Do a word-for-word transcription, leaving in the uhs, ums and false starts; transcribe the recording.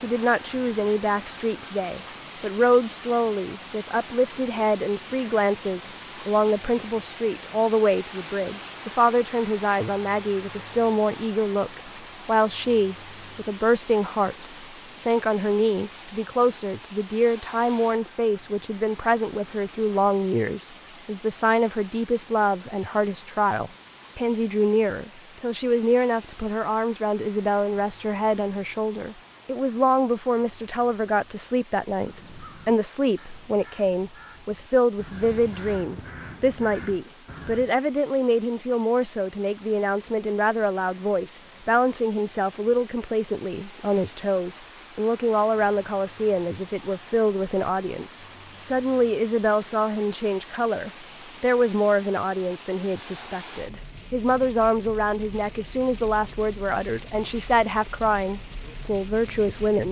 He did not choose any back street today, but rode slowly, with uplifted head and free glances, along the principal street all the way to the bridge. The father turned his eyes on Maggie with a still more eager look, while she, with a bursting heart, sank on her knees to be closer to the dear time-worn face which had been present with her through long years, as the sign of her deepest love and hardest trial. Pansy drew nearer, till she was near enough to put her arms round Isabel and rest her head on her shoulder. It was long before Mister Tulliver got to sleep that night, and the sleep, when it came, was filled with vivid dreams. This might be, but it evidently made him feel more so to make the announcement in rather a loud voice, balancing himself a little complacently on his toes, and looking all around the Colosseum as if it were filled with an audience. Suddenly Isabel saw him change color. There was more of an audience than he had suspected. His mother's arms were round his neck as soon as the last words were uttered, and she said, half crying, "Poor virtuous women,